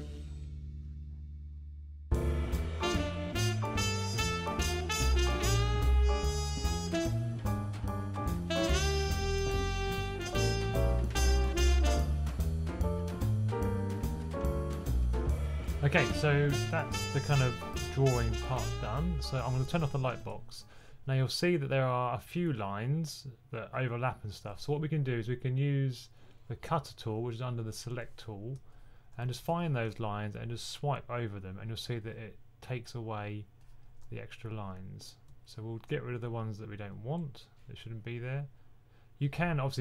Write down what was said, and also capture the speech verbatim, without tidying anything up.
Okay, so that's the kind of drawing part done. So I'm going to turn off the light box. Now you'll see that there are a few lines that overlap and stuff. So what we can do is we can use the cutter tool, which is under the select tool, and just find those lines and just swipe over them, and you'll see that it takes away the extra lines. So we'll get rid of the ones that we don't want, that shouldn't be there. You can obviously